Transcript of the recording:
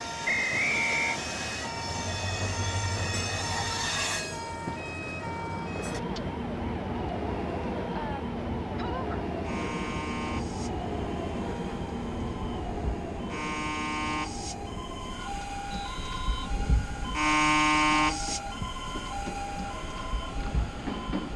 (no speech)